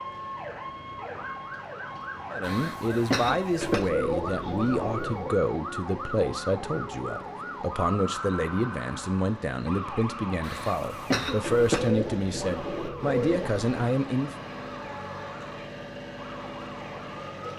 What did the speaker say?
It is by this way that we are to go to the place I told you of. Upon which the lady advanced and went down, and the prince began to follow. But first, turning to me, said, "My dear cousin, I am in..."